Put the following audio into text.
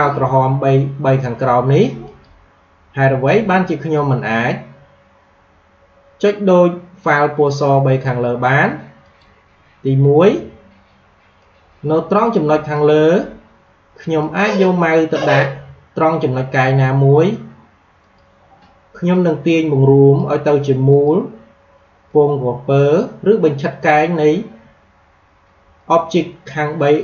ក្រហម3ខាងក្រោមនេះហើយអ្វីបានជាខ្ញុំមិនអាចចុចដូច file ពណ៌ស3ខាងលើបានទី1នៅត្រង់ចំណុចខាងលើខ្ញុំអាចយកម៉ៅទៅដាក់ត្រង់ចំណុចកាយណាមួយខ្ញុំនឹងទាញបង្រួមឲ្យទៅជាមូលពងក្រពើឬបញ្ឆិតកែងនៃ object ខាង